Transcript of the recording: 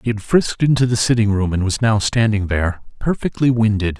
He had frisked into the sitting room and was now standing there, perfectly winded,